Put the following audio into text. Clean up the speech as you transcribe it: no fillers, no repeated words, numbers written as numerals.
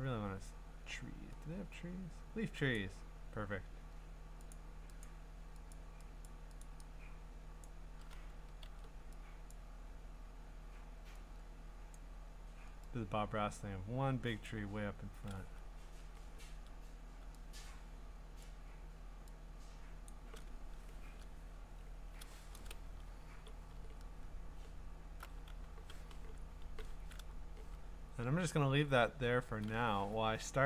I really want to trees. Do they have trees? Leaf trees. Perfect. Do the Bob Ross thing of one big tree way up in front. And I'm just going to leave that there for now while I start